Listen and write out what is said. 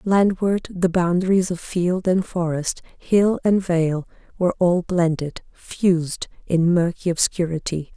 Landward, the boundaries of field and forest, hill and vale, were all blended, fused in murky obscurity.